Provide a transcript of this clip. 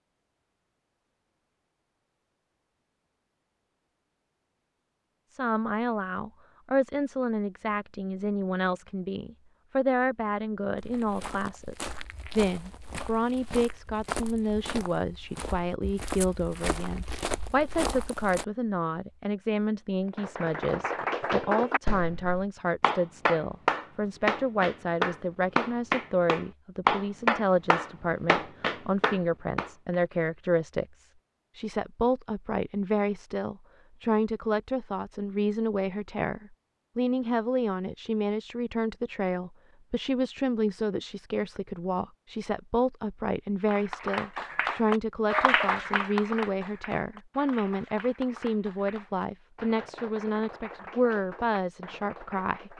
Some I allow are as insolent and exacting as anyone else can be, for there are bad and good in all classes. Then, scrawny, big Scotswoman though she was, she quietly keeled over again. Whiteside took the cards with a nod and examined the inky smudges, but all the time Tarling's heart stood still, for Inspector Whiteside was the recognized authority of the Police Intelligence Department on fingerprints and their characteristics. She sat bolt upright and very still, trying to collect her thoughts and reason away her terror. Leaning heavily on it, she managed to return to the trail, but she was trembling so that she scarcely could walk. She sat bolt upright and very still, trying to collect her thoughts and reason away her terror. One moment everything seemed devoid of life, the next there was an unexpected whir, buzz, and sharp cry.